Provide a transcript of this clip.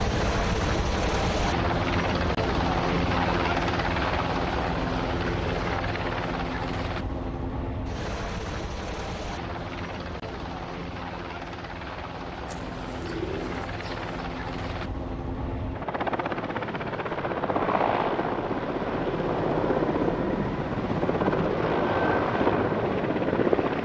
(no speech)